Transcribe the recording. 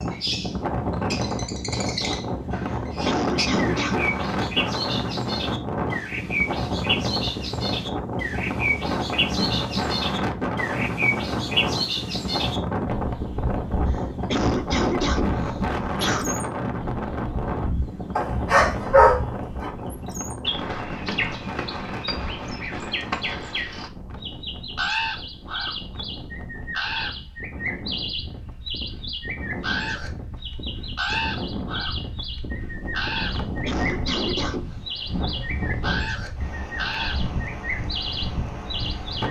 (no speech)